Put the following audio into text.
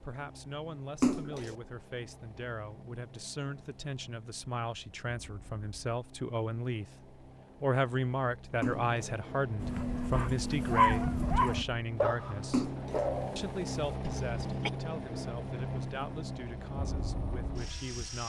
Perhaps no one less familiar with her face than Darrow would have discerned the tension of the smile she transferred from himself to Owen Leith, or have remarked that her eyes had hardened from misty gray to a shining darkness. Sufficiently self-possessed to tell himself that it was doubtless due to causes with which he was not